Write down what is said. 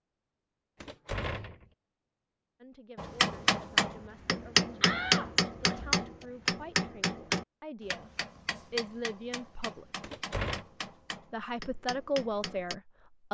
To give orders about domestic arrangements, the Count grew quite tranquil. Idea is le bien public, the hypothetical welfare